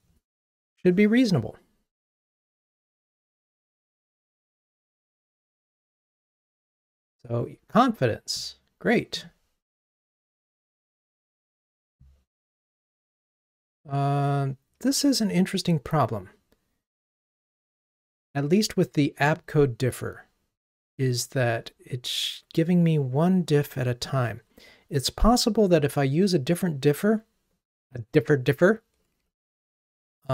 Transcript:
should be reasonable. So confidence, great. This is an interesting problem. At least with the app code differ, is that it's giving me one diff at a time. It's possible that if I use a different differ,